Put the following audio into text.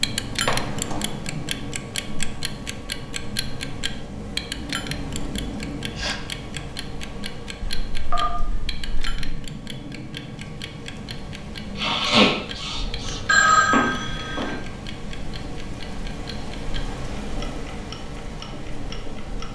(no speech)